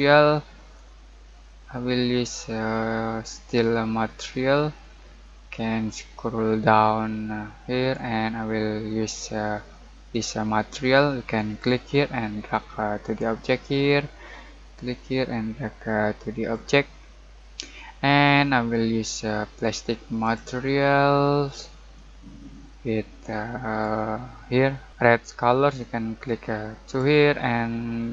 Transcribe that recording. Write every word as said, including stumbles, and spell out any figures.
material. I will use uh, steel material. Can scroll down uh, here and I will use uh, this uh, material. You can click here and drag uh, to the object here. Click here and drag uh, to the object. And I will use uh, plastic materials with uh, here red colors. You can click uh, to here and